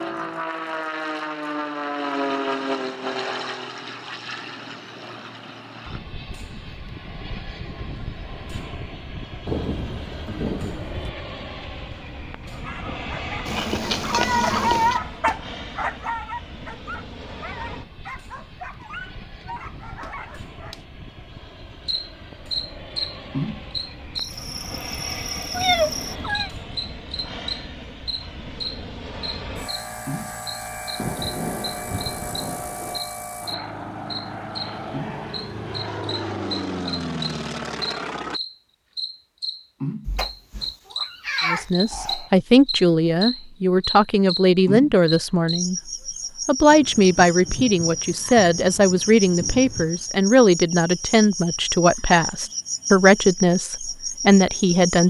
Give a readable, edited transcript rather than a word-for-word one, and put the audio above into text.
I think, Julia, you were talking of Lady Lindor this morning. Oblige me by repeating what you said, as I was reading the papers and really did not attend much to what passed. Her wretchedness, and that he had done